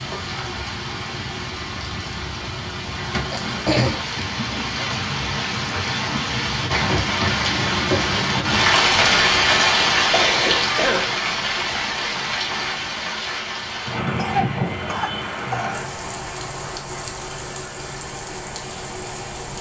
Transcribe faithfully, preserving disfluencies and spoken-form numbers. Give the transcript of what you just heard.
(no speech)